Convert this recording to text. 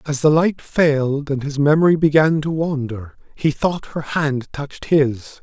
As the light failed and his memory began to wander, he thought her hand touched his.